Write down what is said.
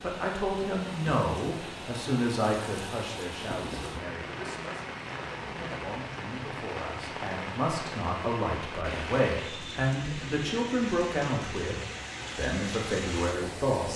But I told him no as soon as I could hush their shouts of Merry Christmas. Before us, and must not alight by the way. And the children broke out with, then the February thaw